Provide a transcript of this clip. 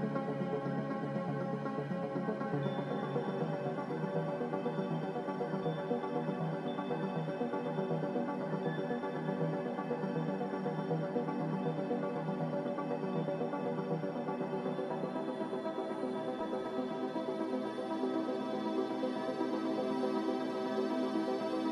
(no speech)